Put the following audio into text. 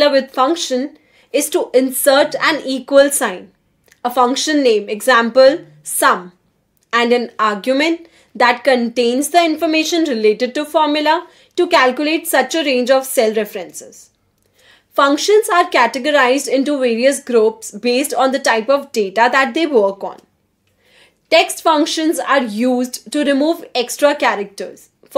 with function is to insert an equal sign, a function name, example sum, and an argument that contains the information related to formula to calculate such a range of cell references. Functions are categorized into various groups based on the type of data that they work on. Text functions are used to remove extra characters.